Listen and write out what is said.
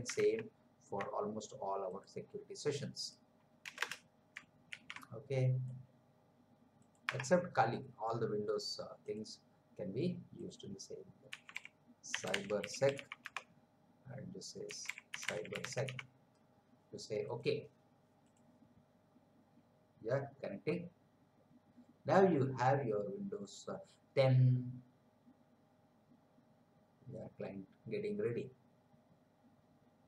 same for almost all our security sessions. Okay, except Kali, all the Windows things can be used in the same way. CyberSec, and this is CyberSec. You say okay. Yeah, connecting. Now you have your Windows 10 client getting ready.